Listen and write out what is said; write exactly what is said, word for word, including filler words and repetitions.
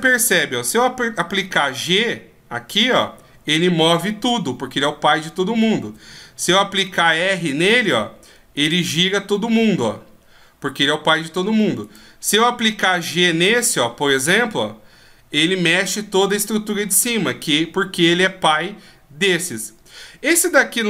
Percebe, ó, se eu ap aplicar G aqui, ó, ele move tudo, porque ele é o pai de todo mundo. Se eu aplicar R nele, ó, ele gira todo mundo, ó, porque ele é o pai de todo mundo. Se eu aplicar G nesse, ó, por exemplo, ó, ele mexe toda a estrutura de cima, que, porque ele é pai desses. Esse daqui